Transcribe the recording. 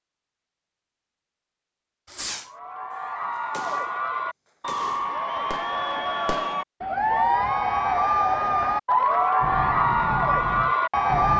(no speech)